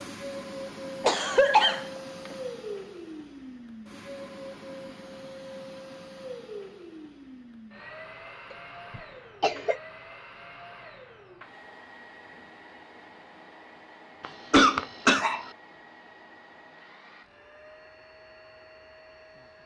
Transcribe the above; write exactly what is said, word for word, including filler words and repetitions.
(no speech)